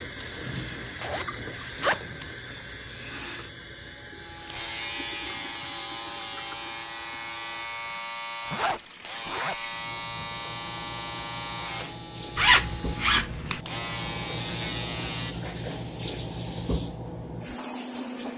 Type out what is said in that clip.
(no speech)